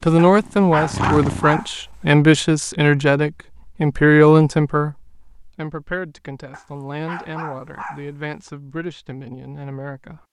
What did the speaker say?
To the north and west were the French, ambitious, energetic, imperial in temper, and prepared to contest on land and water the advance of British dominion in America.